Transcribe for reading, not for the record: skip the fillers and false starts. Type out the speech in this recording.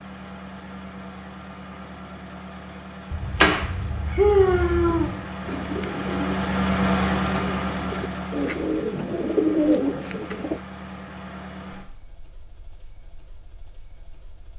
(no speech)